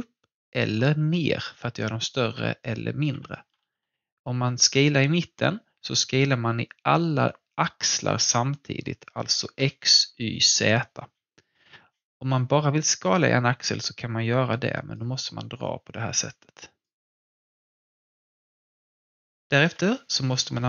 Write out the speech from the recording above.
eller ner för att göra dem större eller mindre. Om man scalar i mitten så scalar man i alla axlar samtidigt, alltså X, Y, Z. Om man bara vill skala i en axel så kan man göra det, men då måste man dra på det här sättet. Därefter så måste man